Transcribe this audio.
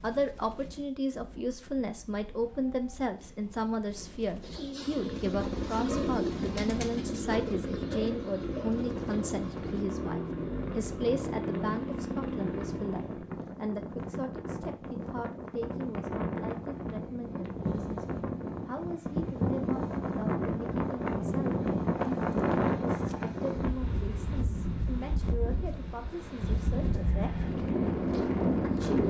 other opportunities of usefulness might open themselves in some other sphere. He would give a cross hug to benevolent societies if Jane would only consent to his wife. His place at the Bank of Scotland was filled up, and the quixotic step he thought of taking was not likely to recommend him to business men. How was he to live on without vindicating himself if the Dorritons suspected him of baseness? He met Dorothea to publish his researches, eh? She